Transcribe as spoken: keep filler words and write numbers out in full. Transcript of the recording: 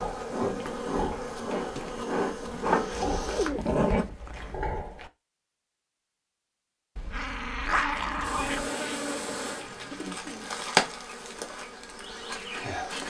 (no speech)